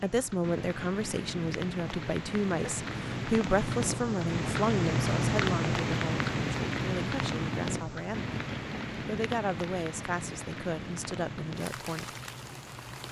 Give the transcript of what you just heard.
At this moment, their conversation was interrupted by 2 mice, who, breathless from running, flung themselves headlong into the whole country, nearly crushing the grasshopper and the bear, though they got out of the way as fast as they could and stood up in a dark corner.